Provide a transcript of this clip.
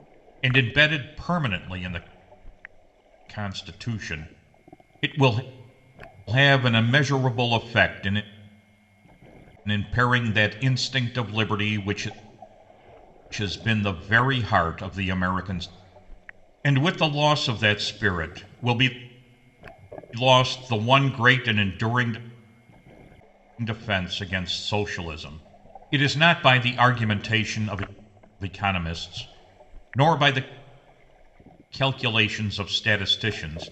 and embedded permanently in the Constitution, it will have an immeasurable effect in impairing that instinct of liberty which has been the very heart of the Americans. And with the loss of that spirit will be lost the one great and enduring defense against socialism. It is not by the argumentation of economists, nor by the calculations of statisticians,